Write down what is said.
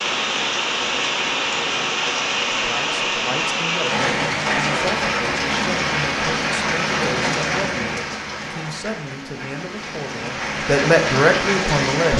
Light and yellow. Came suddenly to the end of a corridor that led directly upon the ledge.